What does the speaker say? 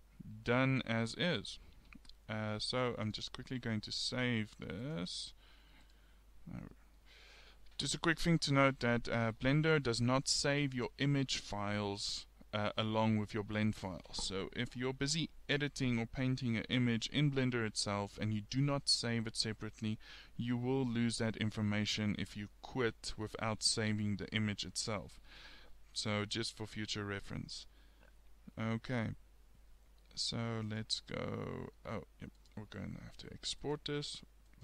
done as is. So I'm just quickly going to save this. Just a quick thing to note that Blender does not save your image files along with your blend files. So if you're busy editing or painting an image in Blender itself and you do not save it separately, you will lose that information if you quit without saving the image itself. So just for future reference. Okay, so let's go. Oh, yep, we're going to have to export this.